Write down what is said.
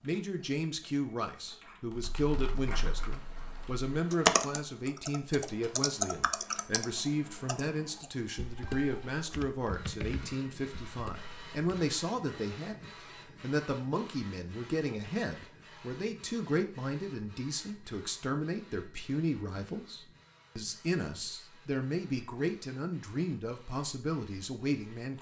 Major James Q. Rice, who was killed at Winchester, was a member of the class of 1850 at Wesleyan and received from that institution the degree of Master of Arts in 1855. And when they saw that they hadn't, and that the monkey men were getting ahead, were they too great-minded and decent to exterminate their puny rivals? As in us, there may be great and undreamed of possibilities awaiting mankind.